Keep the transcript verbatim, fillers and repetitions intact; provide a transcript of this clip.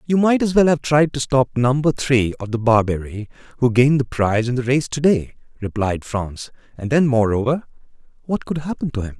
You might as well have tried to stop number three of the Barbieri, who gained the prize in the race today, replied Franz. And then, moreover, what could happen to him?